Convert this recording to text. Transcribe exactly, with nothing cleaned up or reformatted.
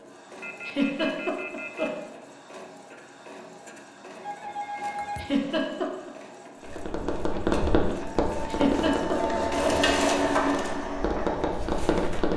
(no speech)